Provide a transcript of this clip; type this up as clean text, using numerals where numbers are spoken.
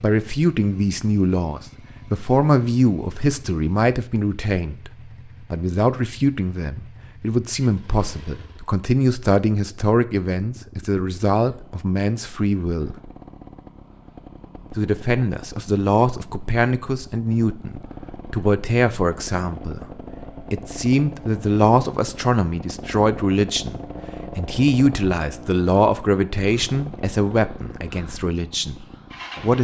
By refuting these new laws, the former view of history might have been retained, but without refuting them, it would seem impossible to continue studying historic events as the result of man's free will. To the defenders of the laws of Copernicus and Newton, to Voltaire for example, it seemed that the laws of astronomy destroyed religion, and he utilized the law of gravitation as a weapon against religion. What